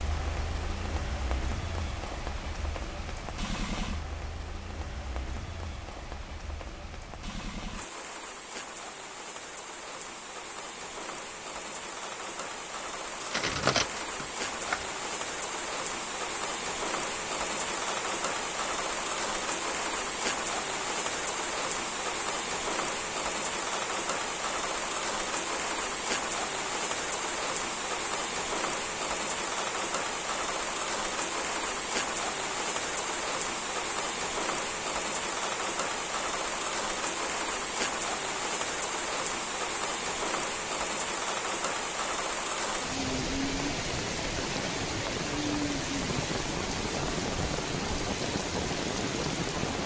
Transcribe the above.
(no speech)